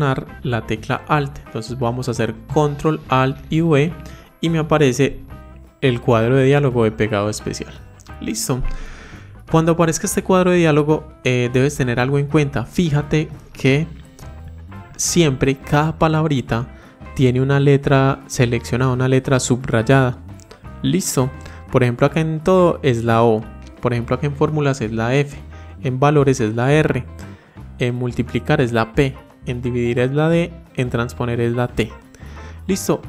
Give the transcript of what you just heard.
la tecla Alt. Entonces vamos a hacer Control Alt y V y me aparece el cuadro de diálogo de pegado especial. Listo. Cuando aparezca este cuadro de diálogo debes tener algo en cuenta. Fíjate que siempre cada palabrita tiene una letra seleccionada, una letra subrayada. Listo. Por ejemplo, acá en todo es la O. Por ejemplo, acá en fórmulas es la F. En valores es la R. En multiplicar es la P. En dividir es la D. En transponer es la T. Listo.